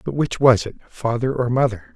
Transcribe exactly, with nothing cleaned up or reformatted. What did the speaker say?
But which was it, father or mother?